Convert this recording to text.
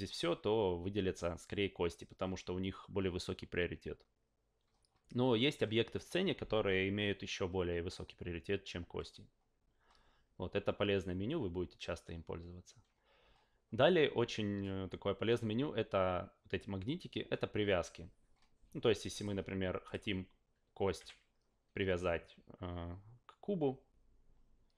здесь все, то выделятся скорее кости, потому что у них более высокий приоритет. Но есть объекты в сцене, которые имеют еще более высокий приоритет, чем кости. Вот это полезное меню, вы будете часто им пользоваться. Далее очень такое полезное меню — это вот эти магнитики, это привязки. Ну, то есть если мы, например, хотим кость привязать к кубу,